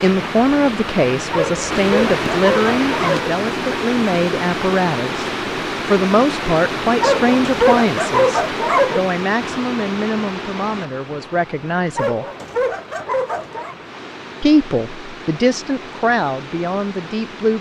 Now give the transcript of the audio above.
In the corner of the case was a stand of glittering and delicately made apparatus, for the most part quite strange appliances, though a maximum and minimum thermometer was recognizable. People, the distant crowd beyond the deep blue